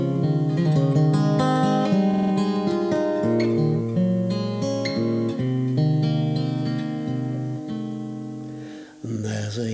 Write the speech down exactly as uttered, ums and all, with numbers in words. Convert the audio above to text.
(no speech)